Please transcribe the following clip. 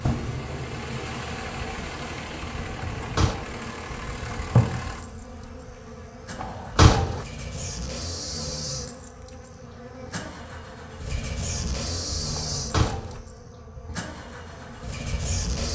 (no speech)